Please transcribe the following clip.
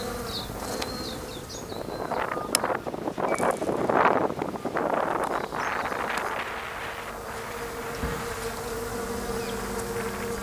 (no speech)